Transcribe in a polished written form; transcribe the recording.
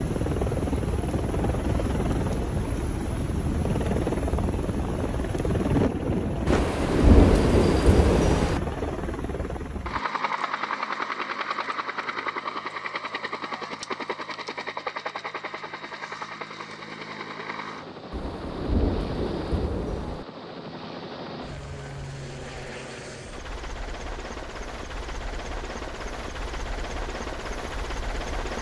(no speech)